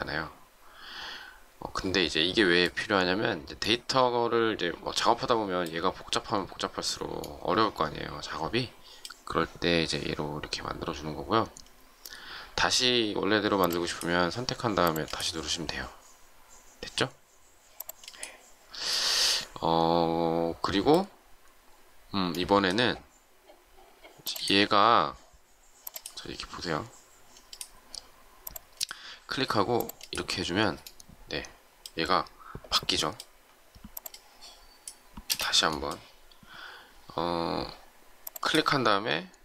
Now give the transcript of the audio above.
있잖아요. 근데 이제 이게 왜 필요하냐면 이제 데이터를 이제 뭐 작업하다 보면 얘가 복잡하면 복잡할수록 어려울 거 아니에요, 작업이. 그럴 때 이제 얘로 이렇게 만들어 주는 거고요. 다시 원래대로 만들고 싶으면 선택한 다음에 다시 누르시면 돼요. 됐죠? 그리고 이번에는 얘가 이렇게 보세요. 클릭하고 이렇게 해주면 네, 얘가 바뀌죠. 다시 한번 클릭한 다음에